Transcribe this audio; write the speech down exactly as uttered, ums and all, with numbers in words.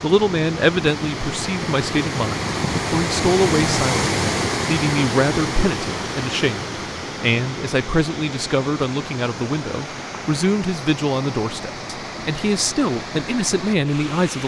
The little man evidently perceived my state of mind, for he stole away silently, leaving me rather penitent and ashamed, and, as I presently discovered on looking out of the window, resumed his vigil on the doorstep. And he is still an innocent man in the eyes of the